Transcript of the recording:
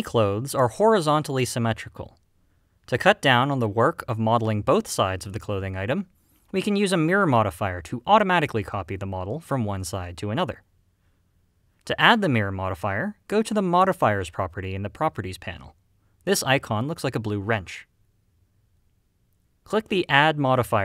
clothes are horizontally symmetrical. To cut down on the work of modeling both sides of the clothing item, we can use a mirror modifier to automatically copy the model from one side to another. To add the mirror modifier, go to the Modifiers property in the Properties panel. This icon looks like a blue wrench. Click the Add Modifier